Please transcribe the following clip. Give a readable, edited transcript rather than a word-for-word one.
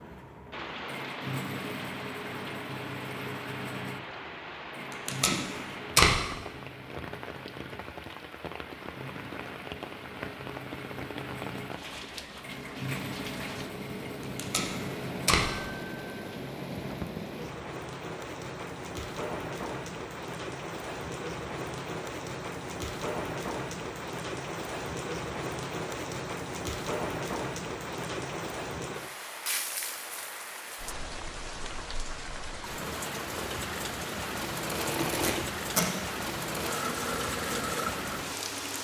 (no speech)